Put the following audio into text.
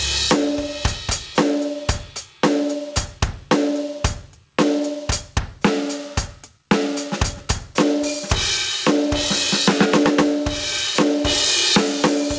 (no speech)